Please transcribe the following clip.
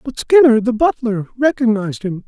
But Skinner, the butler, recognized him.